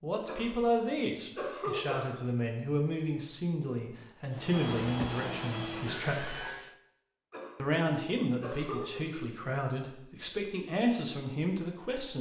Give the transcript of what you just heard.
"What people are these?" he shouted to the men, who were moving singly and timidly in the direction of his trap. It was around him that the people chiefly crowded, expecting answers from him to the questions